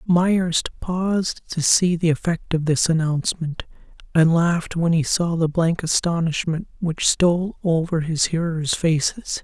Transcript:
Myers paused to see the effect of this announcement, and laughed when he saw the blank astonishment which stole over his hearers' faces.